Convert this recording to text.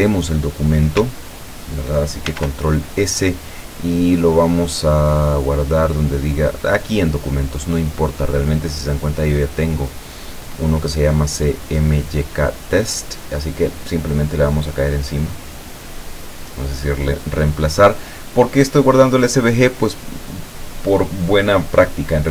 Vemos el documento, ¿verdad? Así que control S y lo vamos a guardar donde diga aquí en documentos. No importa realmente, si se dan cuenta yo ya tengo uno que se llama CMYK test, así que simplemente le vamos a caer encima, vamos a decirle reemplazar. ¿Por qué estoy guardando el SVG? Pues por buena práctica.